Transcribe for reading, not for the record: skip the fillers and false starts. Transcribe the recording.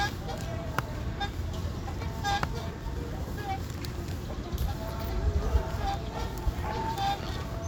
(no speech)